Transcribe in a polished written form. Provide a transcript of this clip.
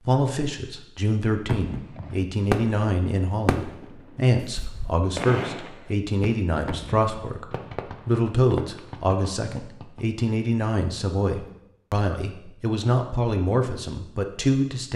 Paula Fishes, June 13, 1889 in Holland. Ants, August 1st, 1889 Strasbourg. Little Toads, August 2nd, 1889 Savoy. Riley, it was not polymorphism, but two distinct